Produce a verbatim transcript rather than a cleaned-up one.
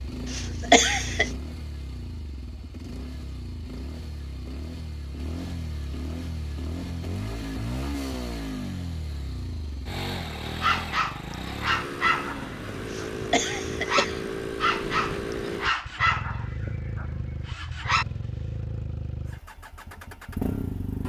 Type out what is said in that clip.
(no speech)